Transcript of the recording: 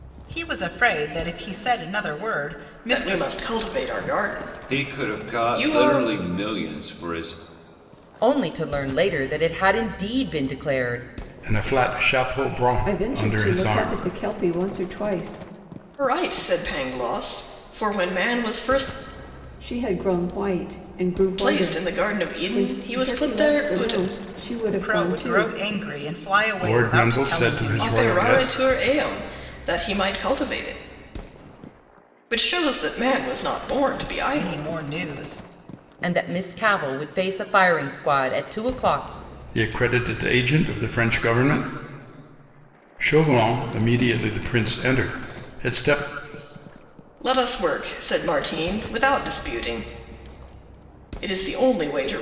He was afraid that if he said another word, That we must cultivate our garden. He could have got literally millions for his... Only to learn later that it had indeed been declared. And a flat chapeau blanc under his arm. I ventured to look up at the Kelpie once or twice. Right, said Pangloss, for when man was first... She had grown white and grew placed in the Garden of Eden, he was put there... She would have Crow would grow angry and fly away. Lord Grendel said to his royal guest that he might cultivate it. Which shows that man was not born to be idle. Any more news. And that Miss Cavil would face a firing squad at 2 o'clock. The accredited agent of the French government. Chauvelin, immediately the prince entered, had stepped... Let us work, said Martine, without disputing. It is the only way to